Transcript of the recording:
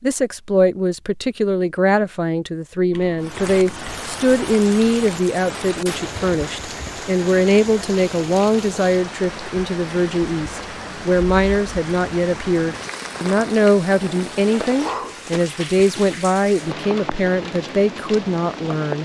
This exploit was particularly gratifying to the three men, for they stood in need of the outfit which it furnished, and were enabled to make a long-desired trip into the Virgin East, where miners had not yet appeared, did not know how to do anything, and as the days went by, it became apparent that they could not learn.